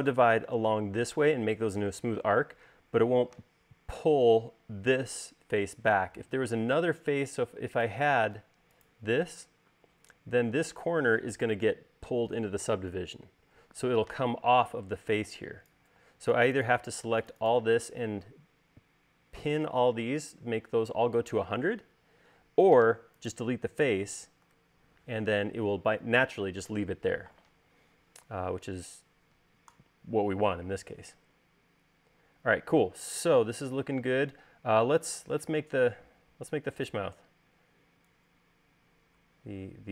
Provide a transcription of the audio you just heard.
divide along this way and make those into a smooth arc, but it won't pull this face back. If there was another face, so if I had this, then this corner is going to get pulled into the subdivision. So it'll come off of the face here. So I either have to select all this and pin all these, make those all go to 100, or just delete the face and then it will naturally just leave it there, which is what we want in this case. All right, cool. So this is looking good. Let's make the fish mouth. The